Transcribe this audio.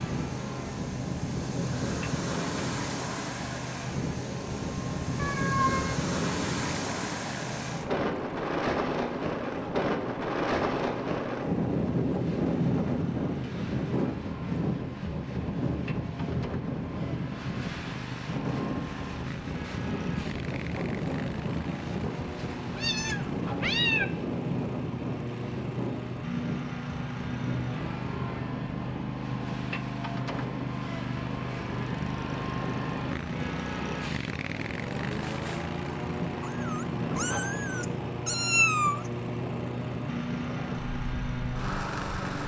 (no speech)